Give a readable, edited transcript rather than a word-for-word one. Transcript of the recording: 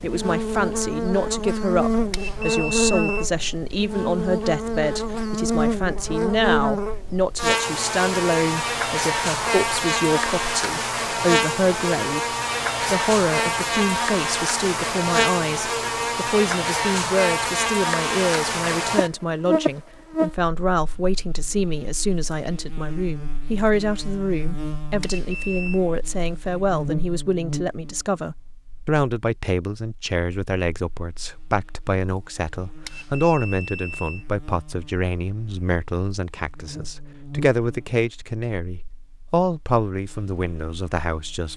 It was my fancy not to give her up as your sole possession, even on her deathbed. It is my fancy now not to let you stand alone as if her corpse was your property, over her grave. The horror of the fiend face was still before my eyes. The poison of the fiend's words was still in my ears when I returned to my lodging and found Ralph waiting to see me as soon as I entered my room. He hurried out of the room, evidently feeling more at saying farewell than he was willing to let me discover. Surrounded by tables and chairs with their legs upwards, backed by an oak settle, and ornamented in front by pots of geraniums, myrtles and cactuses, together with a caged canary, all probably from the windows of the house just